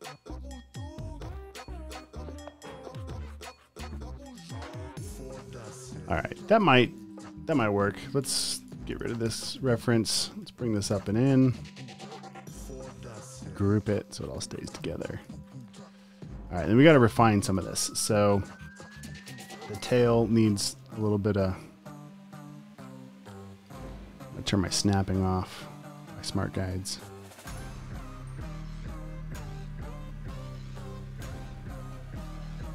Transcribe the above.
All right, that might work. Let's get rid of this reference. Let's bring this up and in. Group it so it all stays together. All right, then we got to refine some of this. So the tail needs a little bit of. I turn my snapping off. My smart guides.